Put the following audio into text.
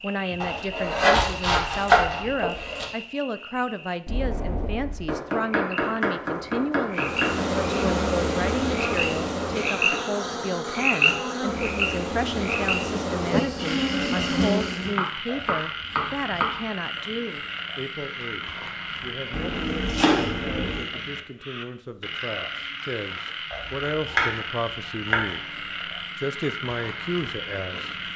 When I am at different places in the south of Europe, I feel a crowd of ideas and fancies thronging upon me continually. To unfold writing materials, take up a cold steel pen, and put these impressions down systematically on cold, smooth paper, that I cannot do. April 8th. We have no political contact with the discontinuance of the tracts. Says, what else can the prophecy mean? Just as my accuser asks,